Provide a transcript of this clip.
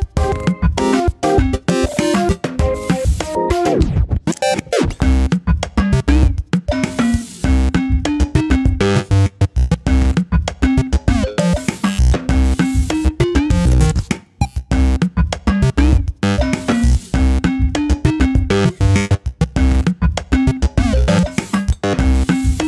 (no speech)